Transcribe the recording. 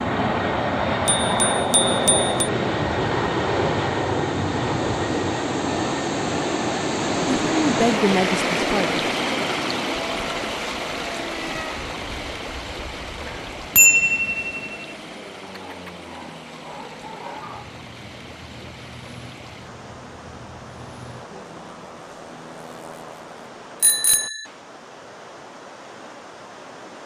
Beg your Majesty's pardon.